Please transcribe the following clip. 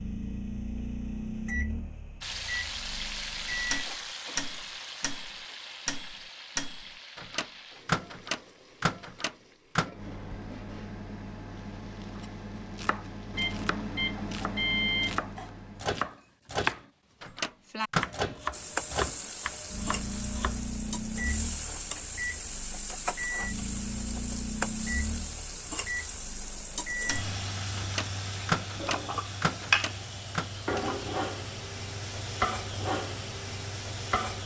(no speech)